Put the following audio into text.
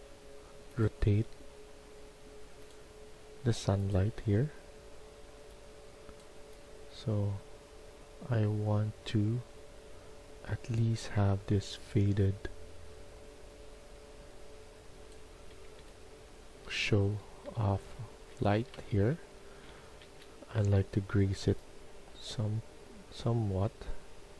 rotate the sunlight here. So I want to at least have this faded show of light here. I like to grease it somewhat